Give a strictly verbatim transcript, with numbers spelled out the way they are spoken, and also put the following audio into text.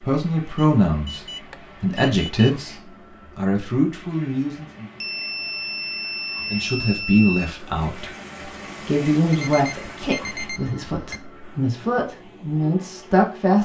Personal pronouns and adjectives are a fruitful nuisance and should have been left out. Gave the image whack a kick with his foot. And his foot remained stuck fast